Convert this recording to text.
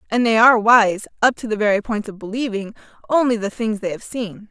and they are wise up to the very point of believing only the things they have seen.